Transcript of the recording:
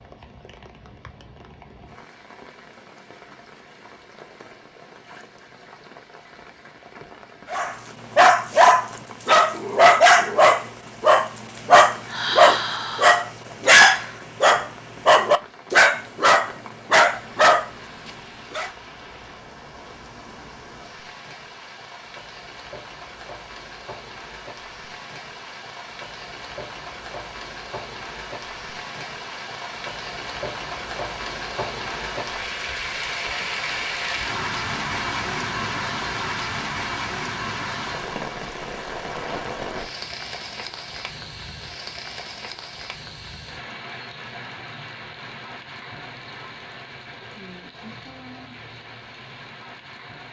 (no speech)